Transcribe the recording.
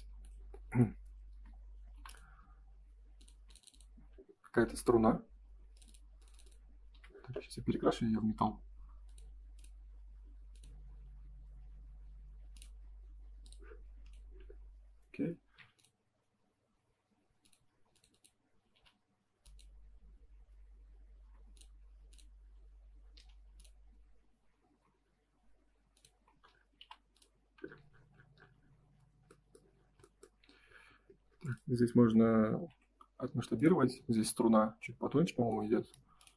какая-то струна. Так, сейчас я перекрашу ее в металл. Окей. Здесь можно отмасштабировать. Здесь струна чуть потоньше, по-моему, идет.